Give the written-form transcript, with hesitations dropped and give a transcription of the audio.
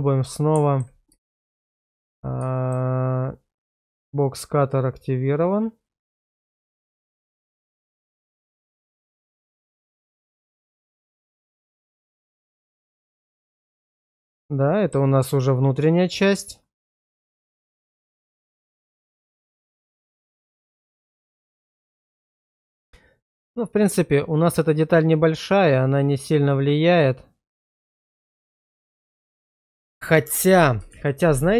Пробуем снова. Бокс-каттер активирован. Да, это у нас уже внутренняя часть. Ну, в принципе, у нас эта деталь небольшая, она не сильно влияет. Хотя, знаете,